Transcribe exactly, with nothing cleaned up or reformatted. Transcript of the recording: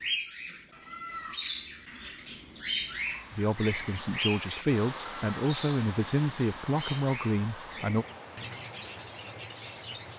The obelisk in St George's Fields, and also in the vicinity of Clerkenwell Green, and